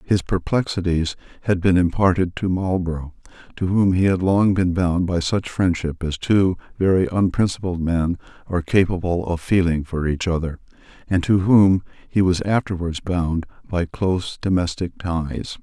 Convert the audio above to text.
His perplexities had been imparted to Marlborough, to whom he had long been bound by such friendship as two very unprincipled men are capable of feeling for each other, and to whom he was afterwards bound by close domestic ties.